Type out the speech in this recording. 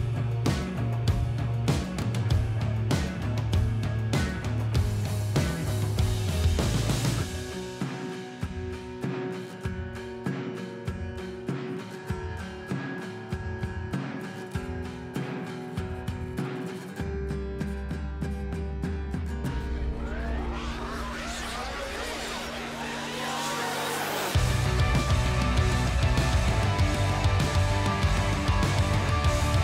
(no speech)